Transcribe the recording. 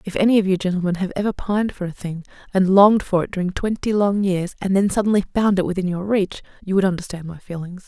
If any of you gentlemen have ever pined for a thing and longed for it during 20 long years and then suddenly found it within your reach, you would understand my feelings.